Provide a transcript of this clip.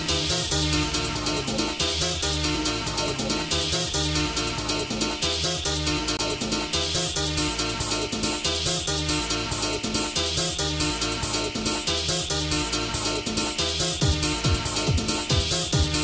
(no speech)